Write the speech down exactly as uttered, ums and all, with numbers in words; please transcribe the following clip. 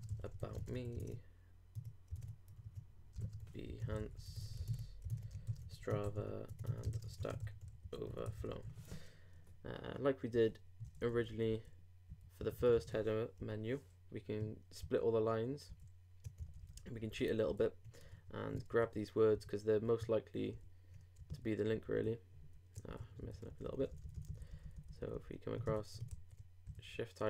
About me, Behance, Strava, and Stack Overflow. Uh, like we did originally for the first header menu, we can split all the lines, and we can cheat a little bit and grab these words because they're most likely to be the link really. Ah, messing up a little bit. So if we come across shift type